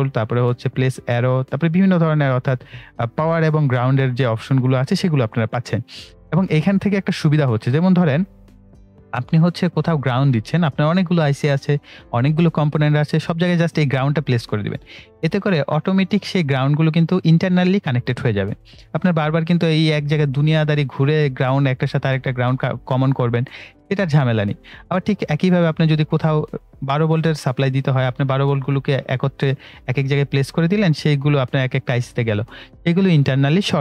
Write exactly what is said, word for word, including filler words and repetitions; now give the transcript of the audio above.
তারপরে হচ্ছে place arrow, তারপরে বিভিন্ন ধরনের অর্থাৎ পাওয়ার এবং গ্রাউন্ডের যে অপশনগুলো আছে সেগুলো আপনারা পাচ্ছেন। এবং এখান থেকে একটা সুবিধা হচ্ছে, যেমন ধরেন আপনি হচ্ছে কোথাও গ্রাউন্ড দিচ্ছেন, আপনার অনেকগুলো আইসি আছে, অনেকগুলো কম্পোনেন্ট আছে, সব জায়গায় জাস্ট এই গ্রাউন্ডটা প্লেস করে দিবেন। এতে করে অটোমেটিক সেই গ্রাউন্ডগুলো কিন্তু ইন্টারনালি কানেক্টেড হয়ে যাবে। আপনার বারবার কিন্তু এই এক জায়গায় দুনিয়াদারি ঘুরে গ্রাউন্ড একটার সাথে আরেকটা গ্রাউন্ড কমন করবেন, এটার ঝামেলা নেই। আবার ঠিক একইভাবে আপনি যদি কোথাও বারো ভোল্টের সাপ্লাই দিতে হয়, আপনি বারো ভোল্টগুলোকে একত্রে এক এক জায়গায় প্লেস করে দিলেন, সেইগুলো আপনার এক একটা আইসিতে গেল, এগুলো ইন্টারনালি